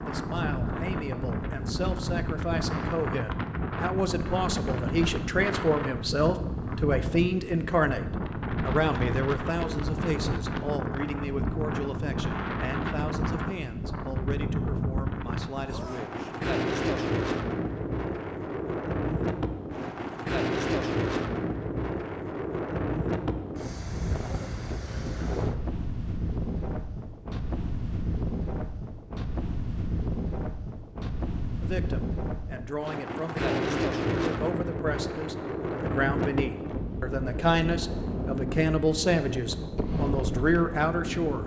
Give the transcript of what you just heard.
The smile, amiable, and self-sacrificing Kohen. How was it possible that he should transform himself to a fiend incarnate? Around me there were thousands of faces, all greeting me with cordial affection, and thousands of hands, all ready to perform my slightest wish. The victim, and drawing it from the edge, threw it over the precipice to the ground beneath, rather than the kindness of the cannibal savages on those drear outer shores.